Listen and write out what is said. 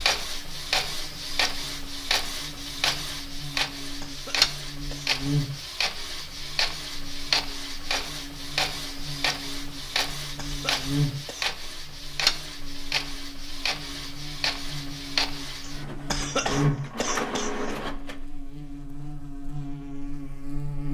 (no speech)